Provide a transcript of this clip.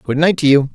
Good night to you.